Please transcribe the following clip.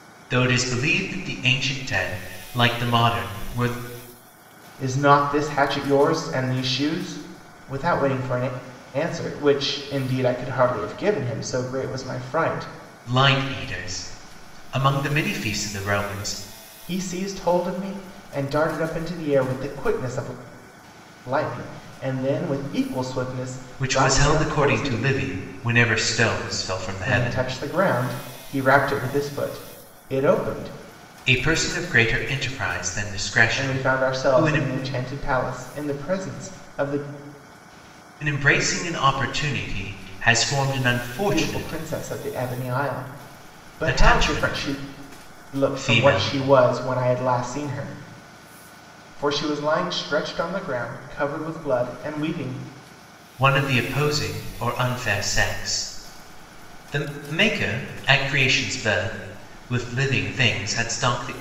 though it is believed that the ancient dead, like the modern, were... Is not this hatchet yours, and these shoes? Without waiting for an answer, which indeed I could hardly have given him, so great was my fright. Light eaters. Among the many feasts of the Romans. He seized hold of me, and darted up into the air with the quickness of lightning, and then with equal swiftness, which was held according to Livy, whenever stones fell from the heaven. When he touched the ground, he rapped it with his foot. It opened. A person of greater enterprise than discretion, and we found ourselves in an enchanted palace, in the presence of the... In embracing an opportunity, has formed an unfortunate princess of the Ebony Isle. But how different she looked from what she was when I had last seen her. For she was lying stretched on the ground, covered with blood, and weeping. One of the opposing or unfair sex. The Maker, at creation's birth, with living things had stocked the